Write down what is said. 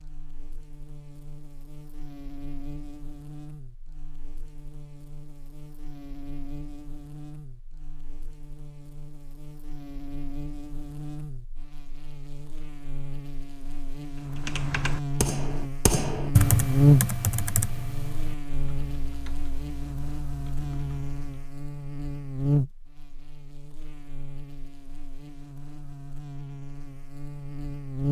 (no speech)